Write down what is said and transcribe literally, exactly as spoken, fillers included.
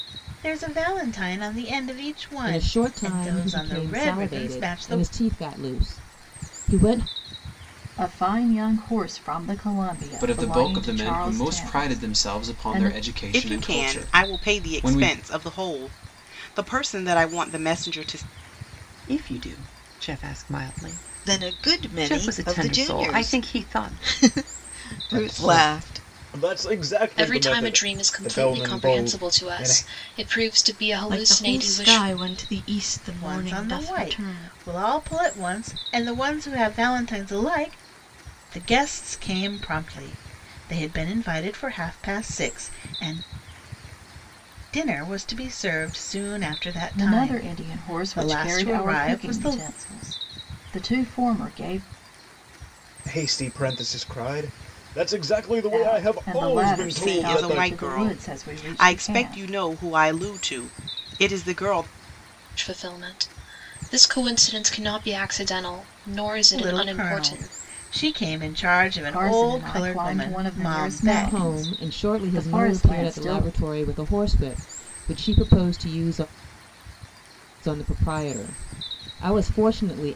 There's a valentine on the end of each one. In a short time, and those he on became the red salivated, match the and his teeth got loose. He went... A fine young horse from the Columbia. But of the bulk of the men Charles who most Towns. prided themselves upon and their education if you and can, culture. I will pay the expense we... of the whole. The person that I want the messenger to... If you do, Jeff asked mildly. Then a good many Jeff was a of tender the juniors. Soul. I think he thought... Ruth laughed. That's exactly Every the time method. a dream is completely comprehensible to us, it proves to be a hallucinated like the whole sky went to the east the morning on doth the white. return. We'll all pull at once, and the ones who have valentines alike. The guests came promptly. They had been invited for half past six, and dinner was to be served soon after that time. Another Indian horse which carried our cooking utensils. The two former gave... Hasty Prentices cried. That's exactly the way I have always been told. See, as a white girl, I expect you know who I allude to. It is the girl... Fulfillment. This coincidence cannot be accidental, nor is it unimportant. She came in charge of an Carson old colored woman, one of Mom's back home, and shortly his mother appeared at the laboratory with a horsewhip, which she proposed to use on the proprietor. I was fortunately